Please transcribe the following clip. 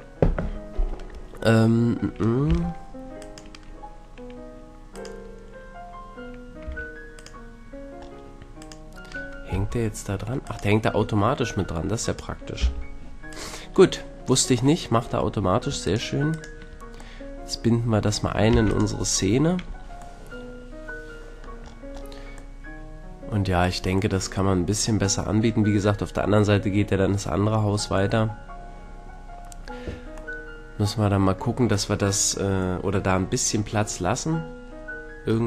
Hängt der jetzt da dran? Ach, der hängt da automatisch mit dran. Das ist ja praktisch. Gut, wusste ich nicht. Macht er automatisch. Sehr schön. Jetzt binden wir das mal ein in unsere Szene. Und ja, ich denke, das kann man ein bisschen besser anbieten. Wie gesagt, auf der anderen Seite geht ja dann das andere Haus weiter. Müssen wir dann mal gucken, dass wir das oder da ein bisschen Platz lassen.